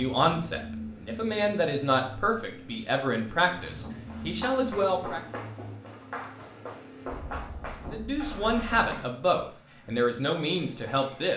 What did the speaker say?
onset. If a man that is not perfect be ever in practice, he shall as well induce one habit of both, and there is no means to help this.